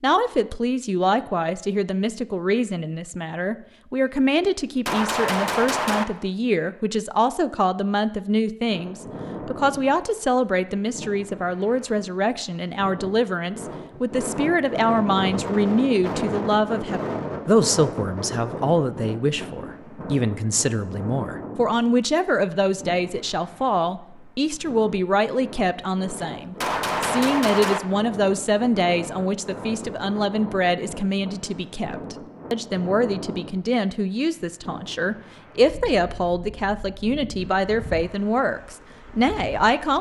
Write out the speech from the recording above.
Now if it please you likewise to hear the mystical reason in this matter, we are commanded to keep Easter in the first month of the year, which is also called the month of new things, because we ought to celebrate the mysteries of our Lord's resurrection and our deliverance with the spirit of our minds renewed to the love of heaven. Those silkworms have all that they wish for, even considerably more. For on whichever of those days it shall fall, Easter will be rightly kept on the same, seeing that it is one of those 7 days on which the Feast of Unleavened Bread is commanded to be kept. Judge them worthy to be condemned who use this tonsure, if they uphold the Catholic unity by their faith and works. Nay, I